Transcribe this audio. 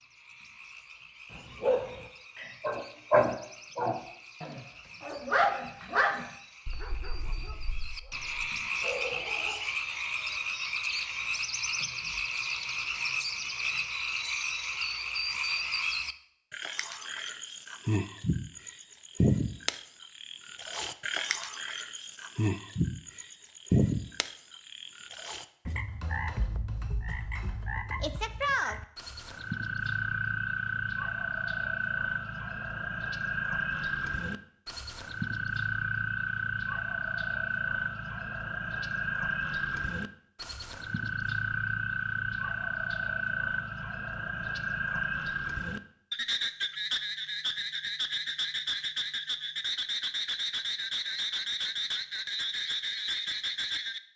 It's a frog.